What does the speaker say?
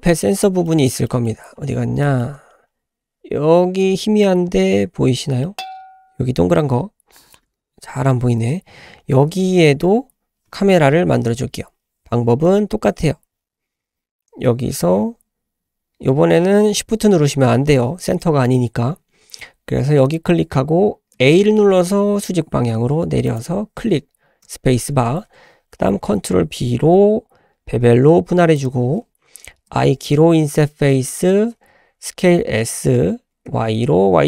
옆에 센서 부분이 있을 겁니다. 어디 갔냐? 여기 희미한데 보이시나요? 여기 동그란 거 잘 안 보이네. 여기에도 카메라를 만들어 줄게요. 방법은 똑같아요. 여기서 이번에는 Shift 누르시면 안 돼요. 센터가 아니니까. 그래서 여기 클릭하고 A를 눌러서 수직 방향으로 내려서 클릭, 스페이스바, 그 다음 컨트롤 B로 베벨로 분할해주고 I 키로 인셋 페이스, 스케일 S, Y로 Y